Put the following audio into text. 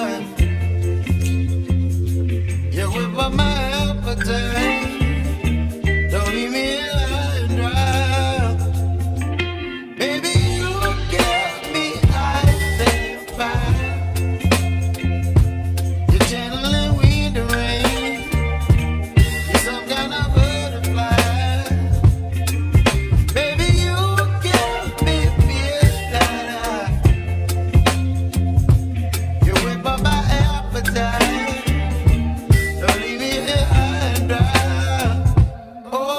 Yeah, whip up my appetite. Don't leave me high and dry. Baby, you get me ice and fire. You're channeling wind and rain. You're some kind of butterfly. Baby, you get me midnight. You whip up my appetite.